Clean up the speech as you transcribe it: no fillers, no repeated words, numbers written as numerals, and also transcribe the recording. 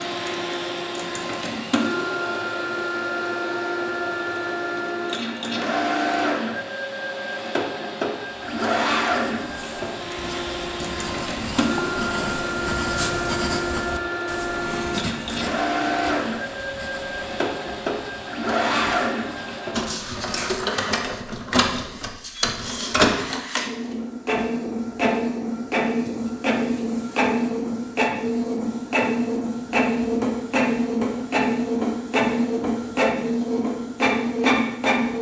(no speech)